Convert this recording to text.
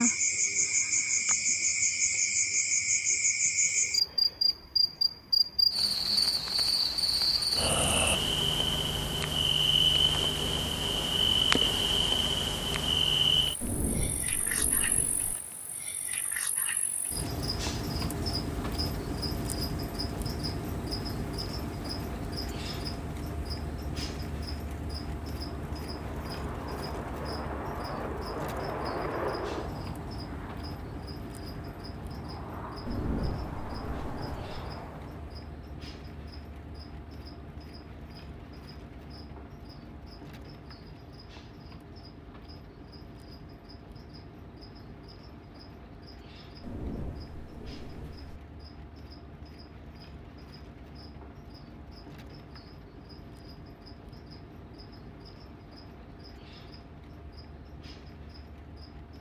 (no speech)